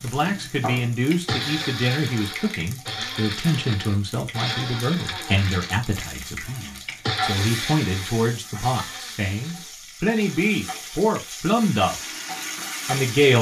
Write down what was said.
The blacks could be induced to eat the dinner he was cooking, their attention to himself might be diverted, and their appetites appeased. So he pointed towards the pot, saying, "Plenty beef, pork, plum duff." And the Gael